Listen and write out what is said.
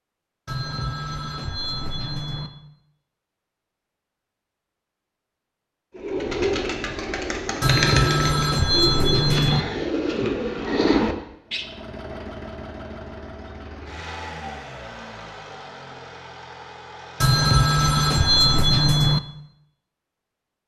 (no speech)